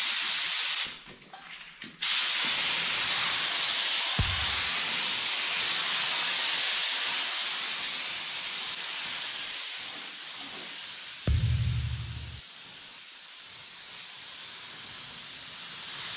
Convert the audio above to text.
(no speech)